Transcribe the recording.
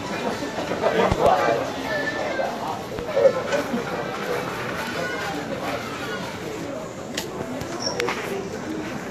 (no speech)